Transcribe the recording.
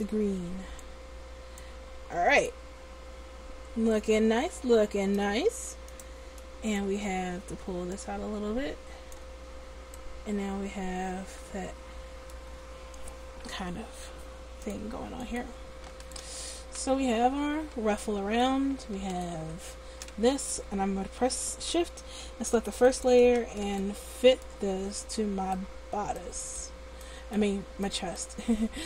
green. Alright. Looking nice, looking nice. And we have to pull this out a little bit. And now we have that kind of thing going on here. So we have our ruffle around. We have this, and I'm going to press shift and select the first layer and fit this to my bodice. I mean, my chest.